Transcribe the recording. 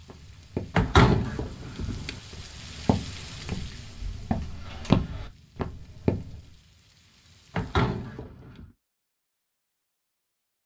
(no speech)